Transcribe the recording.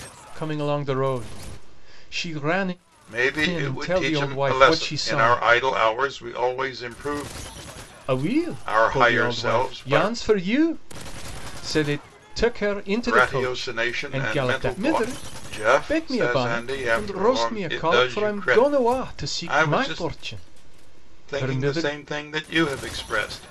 coming along the road. She ran Maybe in it would tell teach the old wife what she saw. In our idle hours, we always improve our higher selves. Jans for you. So they took her into the coach and galloped at Mither. Beg me a bun and roast me a cock, for I'm gone awa to seek my fortune. Thinking the same thing that you have expressed.